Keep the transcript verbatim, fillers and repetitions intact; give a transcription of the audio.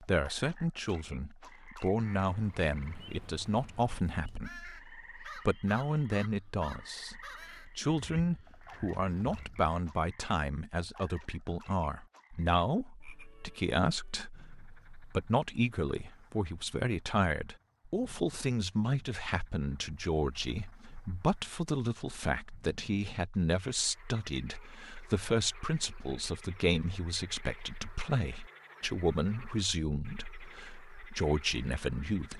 There are certain children born now and then. It does not often happen, but now and then it does. Children who are not bound by time as other people are. Now? Dickie asked, but not eagerly, for he was very tired. Awful things might have happened to Georgie, but for the little fact that he had never studied the first principles of the game he was expected to play. A woman resumed. Georgie never knew the